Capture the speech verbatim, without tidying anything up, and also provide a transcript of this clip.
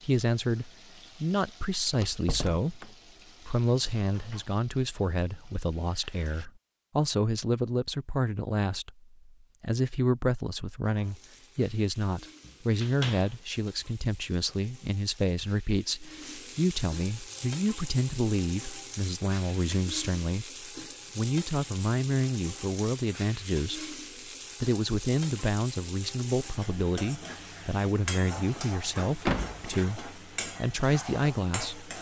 he has answered, "Not precisely so." Twemlow's hand has gone to his forehead with a lost air. Also his livid lips are parted at last, as if he were breathless with running, yet he is not. Raising her head, she looks contemptuously in his face and repeats, "You tell me, do you pretend to believe," Missus Lamel resumes sternly, "when you talk of my marrying you for worldly advantages, that it was within the bounds of reasonable probability that I would have married you for yourself, too?" And tries the eyeglass.